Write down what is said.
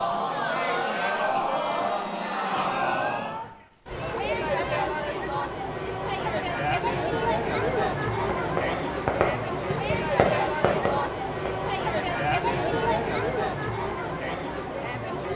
(no speech)